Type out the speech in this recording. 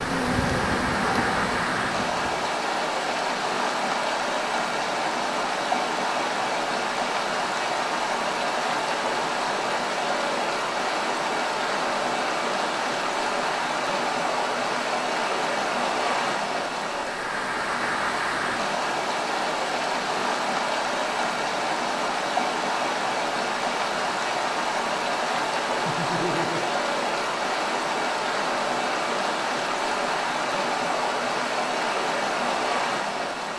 (no speech)